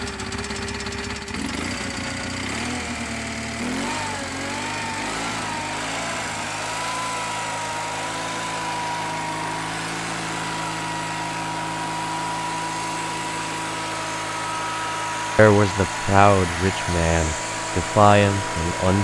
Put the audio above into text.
There was the proud rich man, defiant and